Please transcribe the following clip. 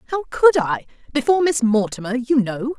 How could I? Before Miss Mortimer, you know.